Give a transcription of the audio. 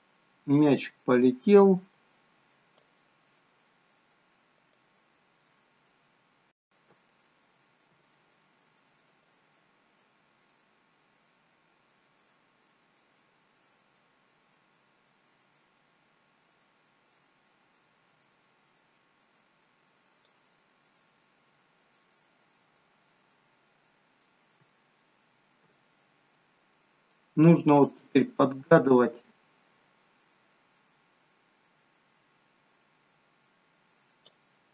Мяч полетел. Нужно вот теперь подгадывать